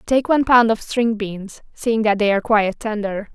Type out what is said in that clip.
Take 1 pound of string beans, seeing that they are quite tender.